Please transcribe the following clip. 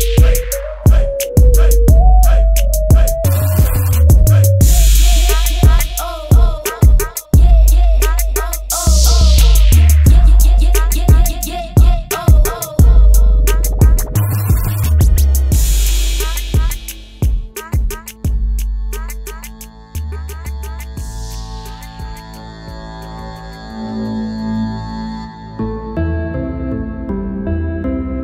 (no speech)